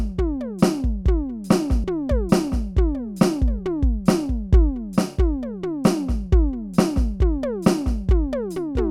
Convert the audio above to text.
(no speech)